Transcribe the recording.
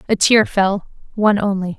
A tear fell, one only.